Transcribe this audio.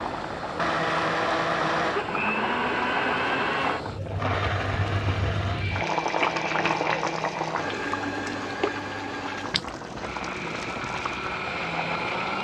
(no speech)